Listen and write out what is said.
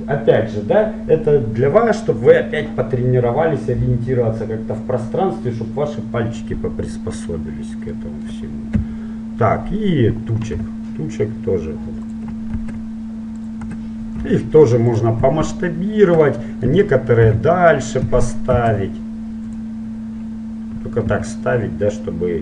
Опять же, да, это для вас, чтобы вы опять потренировались ориентироваться как-то в пространстве, чтобы ваши пальчики поприспособились к этому всему. Так, и тучек. Тучек тоже. Их тоже можно помасштабировать, некоторые дальше поставить. Только так ставить, да, чтобы